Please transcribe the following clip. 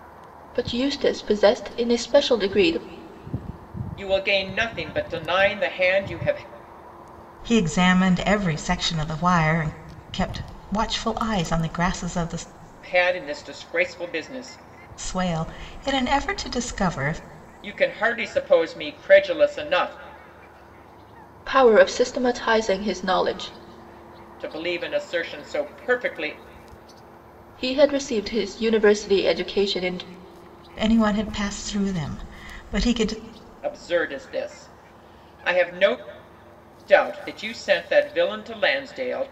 But Eustace possessed in a special degree "You will gain nothing but denying the hand you have." He examined every section of the wire and kept watchful eyes on the grasses of the had in this disgraceful business swale in an effort to discover if you can hardly suppose me credulous enough power of systematizing his knowledge to believe an assertion so perfectly. He had received his university education in anyone had passed through them, but he could absurd as this. I have no doubt that you sent that villain to Lansdale